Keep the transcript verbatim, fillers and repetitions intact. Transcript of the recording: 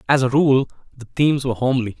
As a rule, the themes were homely.